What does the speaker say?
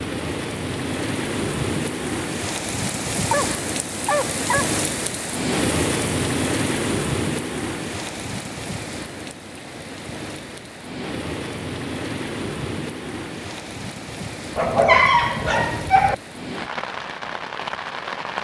(no speech)